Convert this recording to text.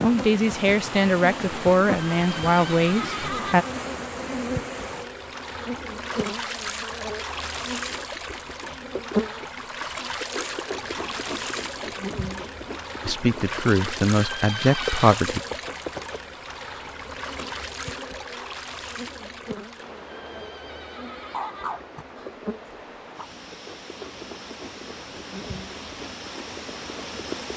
Daisy's hair stand erect with horror at man's wild ways. Speak the truth, the most abject poverty.